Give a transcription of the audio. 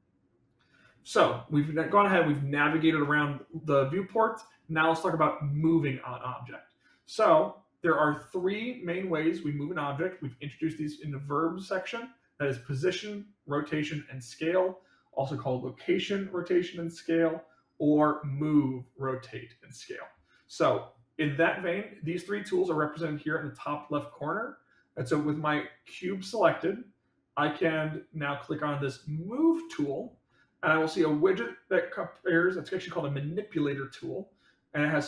So we've gone ahead, we've navigated around the viewport. Now let's talk about moving an object. So there are 3 main ways we move an object. We've introduced these in the verbs section. That is position, rotation, and scale, also called location, rotation, and scale, or move, rotate, and scale. So in that vein, these 3 tools are represented here in the top left corner. And so with my cube selected, I can now click on this move tool, and I will see a widget that appears. That's actually called a manipulator tool, and it has